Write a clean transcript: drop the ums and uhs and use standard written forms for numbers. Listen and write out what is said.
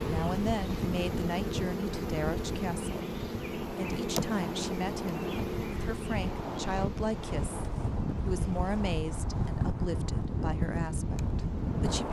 Now and then he made the night journey to Darreuch Castle, and each time she met him with her frank, childlike kiss, he was more amazed and uplifted by her aspect. But she